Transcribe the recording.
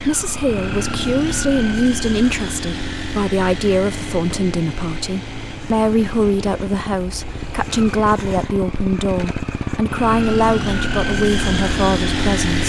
Mrs. Hill was curiously amused and interested by the idea of the Thornton dinner party. Mary hurried out of the house, catching gladly at the open door, and crying aloud when she got away from her father's presence.